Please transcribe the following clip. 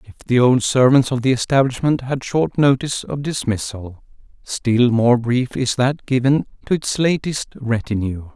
if the old servants of the establishment had short notice of dismissal. Still more brief is that given to its latest retinue.